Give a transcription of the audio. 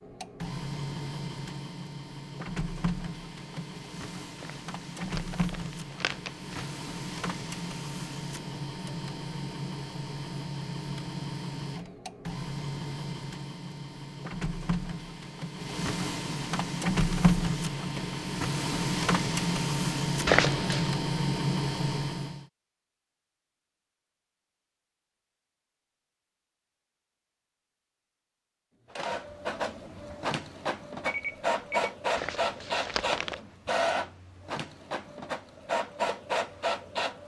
(no speech)